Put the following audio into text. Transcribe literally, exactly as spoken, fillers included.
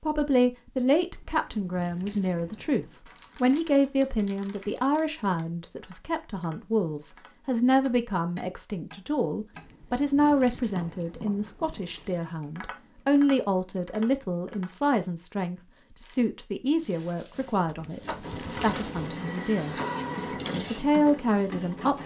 Probably the late Captain Graham was nearer the truth when he gave the opinion that the Irish hound that was kept to hunt wolves has never become extinct at all, but is now represented in the Scottish Deerhound, only altered a little in size and strength to suit the easier work required of it, that of hunting the deer. The tail carried with an up